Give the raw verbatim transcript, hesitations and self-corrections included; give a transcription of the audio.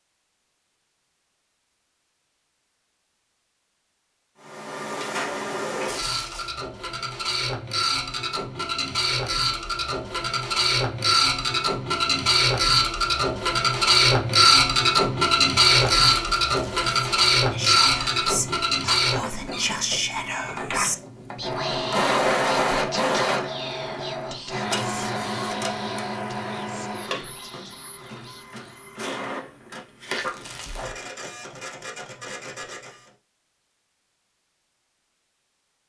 (no speech)